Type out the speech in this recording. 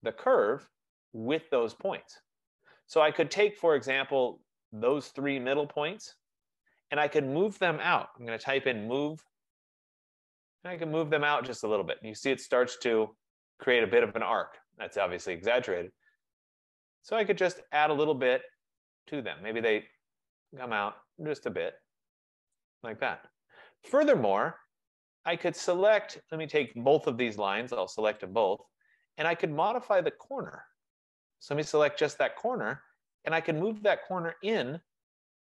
the curve with those points. So I could take, for example, those 3 middle points, and I could move them out. I'm going to type in move, and I can move them out just a little bit. And you see it starts to create a bit of an arc. That's obviously exaggerated. So I could just add a little bit to them. Maybe they come out just a bit like that. Furthermore, I could select, let me take both of these lines, I'll select them both, and I could modify the corner. So let me select just that corner, and I can move that corner in